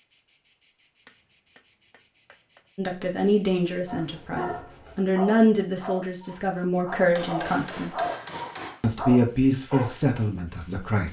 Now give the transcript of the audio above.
conducted any dangerous enterprise. Under none did the soldiers discover more courage and confidence. Must be a peaceful settlement of the crisis.